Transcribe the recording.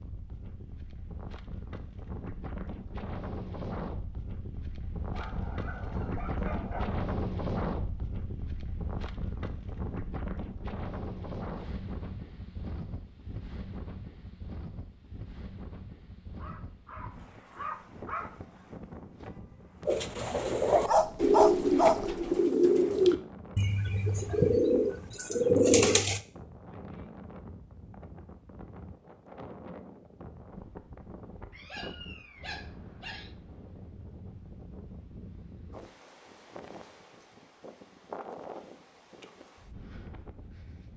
(no speech)